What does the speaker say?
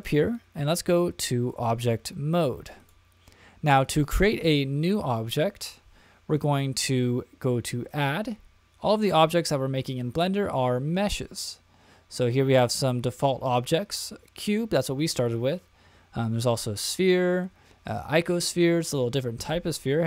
up here and let's go to object mode. Now to create a new object, we're going to go to add. All of the objects that we're making in Blender are meshes. So here we have some default objects. Cube, that's what we started with. There's also sphere, icosphere, it's a little different type of sphere.